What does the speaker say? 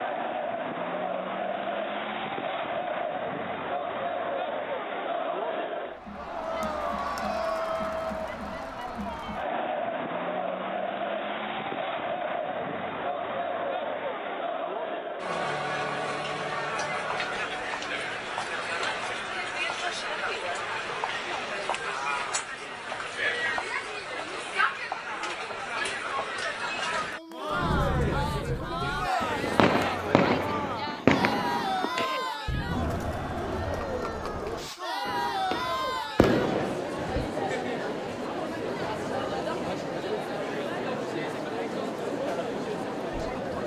(no speech)